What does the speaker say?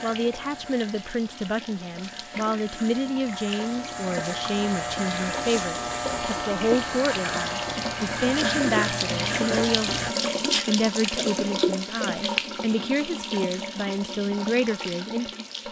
While the attachment of the Prince to Buckingham, while the timidity of James, or the shame of changing his favourite, kept the whole court in awe, the Spanish ambassador, Senilioso, endeavoured to open the king's eyes, and to cure his fears by instilling greater fears into him.